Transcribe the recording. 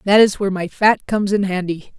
That is where my fat comes in handy.